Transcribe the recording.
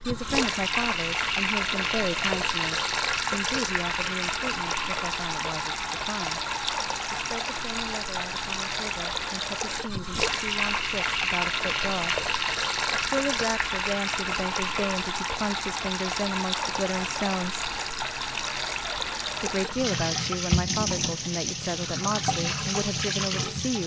He is a friend of my father's, and he has been very kind to me. Indeed, he offered me employment if I found it wiser to decline. He spread the family letter out upon the table, and cut the seams into 2 long strips about a foot broad. A thrill of rapture ran through the banker's veins as he plunged his fingers in amongst the glittering stones. A great deal about you when my father told him that you'd settled at Maudsley and would have driven over to see you